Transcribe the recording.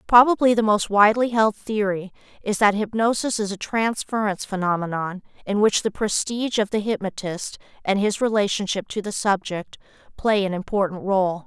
Probably the most widely held theory is that hypnosis is a transference phenomenon in which the prestige of the hypnotist and his relationship to the subject play an important role.